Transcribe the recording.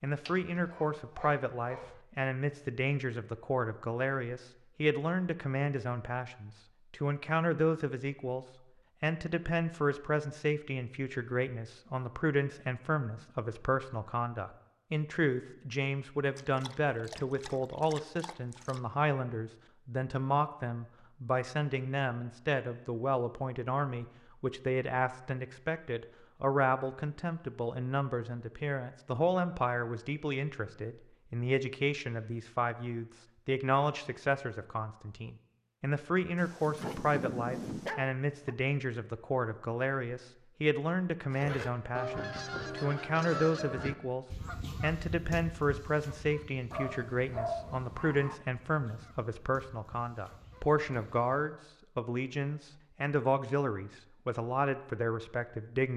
In the free intercourse of private life, and amidst the dangers of the court of Galerius, he had learned to command his own passions, to encounter those of his equals, and to depend for his present safety and future greatness on the prudence and firmness of his personal conduct. In truth, James would have done better to withhold all assistance from the Highlanders than to mock them by sending them, instead of the well-appointed army which they had asked and expected, a rabble contemptible in numbers and appearance. The whole empire was deeply interested in the education of these 5 youths, the acknowledged successors of Constantine. In the free intercourse of private life, and amidst the dangers of the court of Galerius, he had learned to command his own passions, to encounter those of his equals, and to depend for his present safety and future greatness on the prudence and firmness of his personal conduct. A portion of guards, of legions, and of auxiliaries was allotted for their respective dignities.